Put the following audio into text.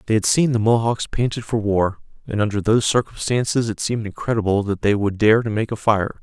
They had seen the Mohawks painted for war, and under those circumstances it seemed incredible that they would dare to make a fire.